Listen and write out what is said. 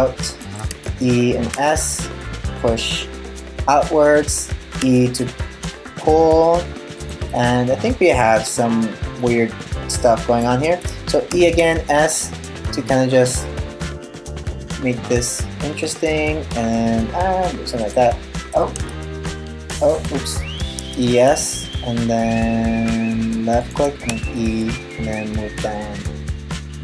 out, E and S, push outwards, E to pull, and I think we have some weird stuff going on here. So E again, S to kind of just make this interesting, and something like that. Oh, oops. ES, and then left click and E, and then move down